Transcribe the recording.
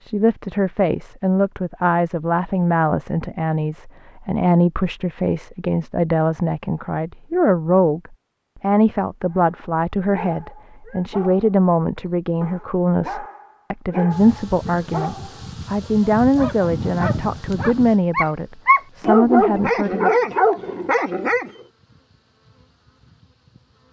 She lifted her face and looked with eyes of laughing malice into Annie's, and Annie pushed her face against Idella's neck and cried, "You're a rogue!" Annie felt the blood fly to her head, and she waited a moment to regain her coolness. Of invincible argument. "I've been down in the village and I've talked to a good many about it. Some of them hadn't heard of it."